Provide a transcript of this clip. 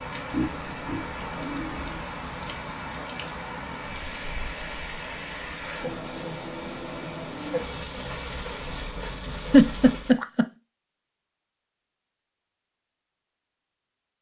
(no speech)